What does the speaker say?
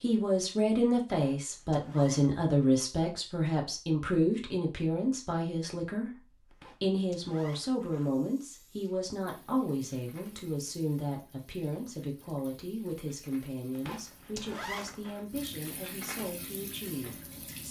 He was red in the face, but was in other respects perhaps improved in appearance by his liquor. In his more sober moments, he was not always able to assume that appearance of equality with his companions, which it was the ambition of his soul to achieve.